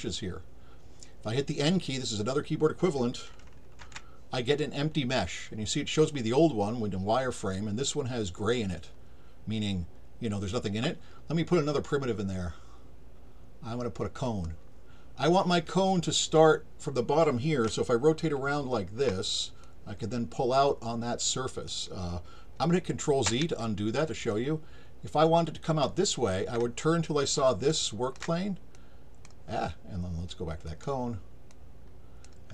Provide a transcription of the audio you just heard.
here. If I hit the N key, this is another keyboard equivalent, I get an empty mesh. And you see it shows me the old one with a wireframe, and this one has gray in it, meaning, you know, there's nothing in it. Let me put another primitive in there. I'm going to put a cone. I want my cone to start from the bottom here, so if I rotate around like this, I can then pull out on that surface. I'm going to hit Control-Z to undo that to show you. If I wanted to come out this way, I would turn till I saw this work plane. And then let's go back to that cone.